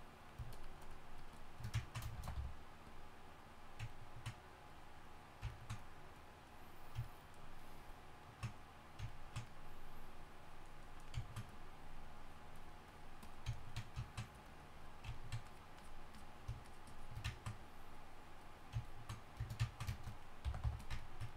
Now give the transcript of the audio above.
(no speech)